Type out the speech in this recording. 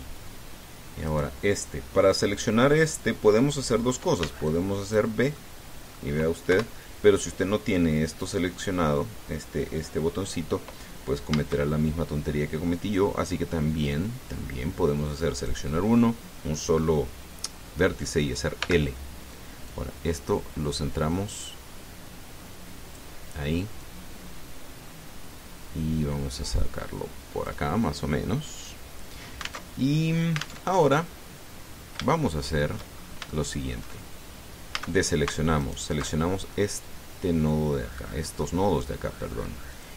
Y ahora este. Para seleccionar este podemos hacer dos cosas. Podemos hacer B. Y vea usted. Pero si usted no tiene esto seleccionado, este botoncito, pues cometerá la misma tontería que cometí yo. Así que también podemos hacer seleccionar uno, un solo vértice y hacer L. Ahora esto lo centramos ahí. Y vamos a sacarlo por acá más o menos. Y ahora vamos a hacer lo siguiente. Seleccionamos este nodo de acá, estos nodos de acá, perdón.